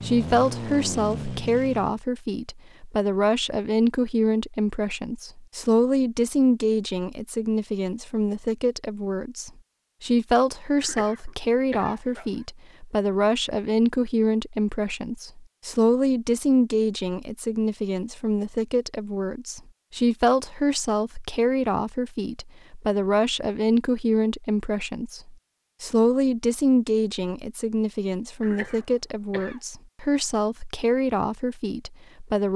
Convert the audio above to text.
She felt herself carried off her feet by the rush of incoherent impressions, slowly disengaging its significance from the thicket of words. She felt herself carried off her feet by the rush of incoherent impressions, slowly disengaging its significance from the thicket of words. She felt herself carried off her feet by the rush of incoherent impressions, slowly disengaging its significance from the thicket of words. Herself carried off her feet by the